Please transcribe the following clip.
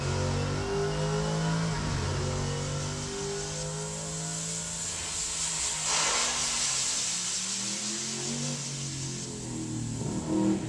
(no speech)